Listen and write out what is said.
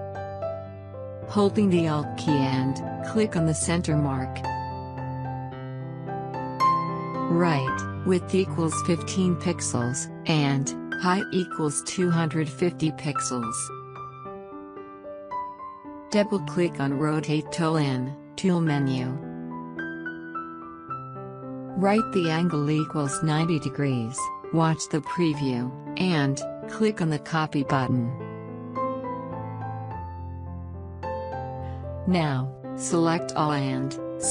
Holding the Alt key and click on the center mark. Right, width equals 15 pixels, and height equals 250 pixels. Double-click on Rotate tool in Tool menu. Write the angle equals 90 degrees, watch the preview, and click on the Copy button. Now, select all and